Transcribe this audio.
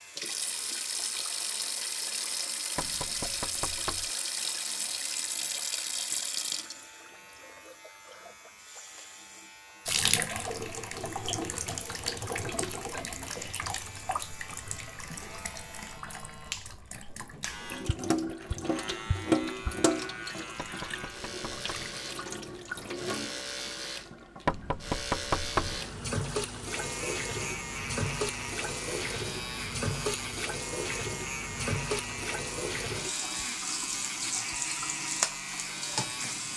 (no speech)